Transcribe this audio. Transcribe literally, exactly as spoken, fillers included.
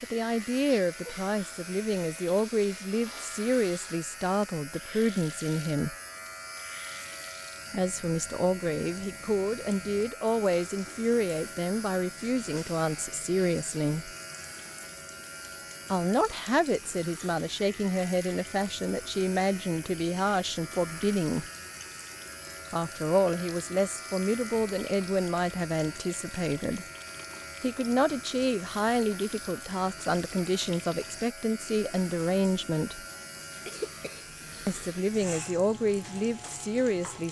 But the idea of the price of living as the Orgreaves lived seriously startled the prudence in him. As for Mister Orgreave, he could and did always infuriate them by refusing to answer seriously. "I'll not have it," said his mother, shaking her head in a fashion that she imagined to be harsh and forbidding. After all, he was less formidable than Edwin might have anticipated. He could not achieve highly difficult tasks under conditions of expectancy and derangement. The price of living as the Orgreaves lived seriously